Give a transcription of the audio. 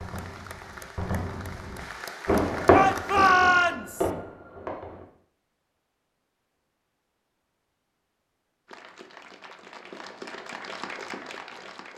(no speech)